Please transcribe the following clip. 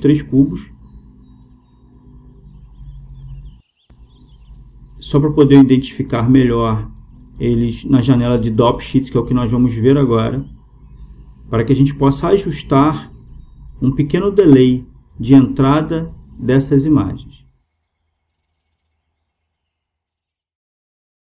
3 cubos. Só para poder identificar melhor eles na janela de Drop Sheets, que é o que nós vamos ver agora, para que a gente possa ajustar um pequeno delay de entrada dessas imagens.